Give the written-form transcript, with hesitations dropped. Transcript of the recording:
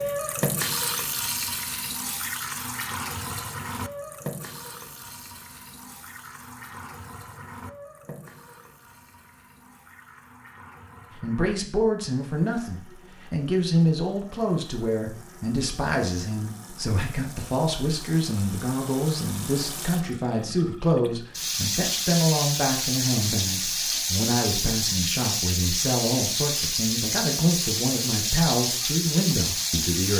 And Brace boards him for nothing, and gives him his old clothes to wear, and despises him. So I got the false whiskers and the goggles and this countrified suit of clothes, and fetched them along back in a handbag. And when I was passing a shop where they sell all sorts of things, I got a glimpse of one of my pals through the window. Did you